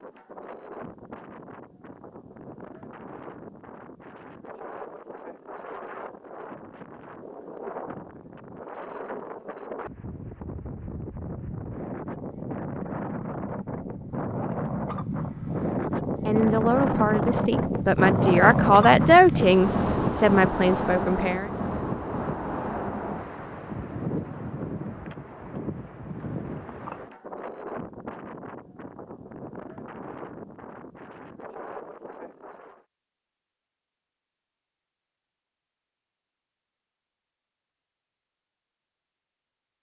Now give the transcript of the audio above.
And in the lower part of the steep. But my dear, I call that doting, said my plain-spoken parent.